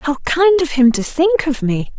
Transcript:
How kind of him to think of me.